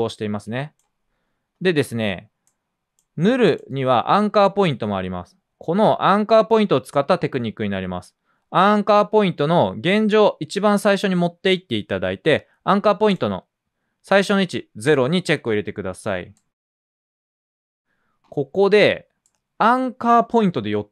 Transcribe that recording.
をしていますね。でですね、ヌルにはアンカーポイントもあります。このアンカーポイントを使ったテクニックになります。アンカーポイントの現状、一番最初に持っていっていただいて、アンカーポイントの最初の位置、0にチェックを入れてください。ここで、アンカーポイントで4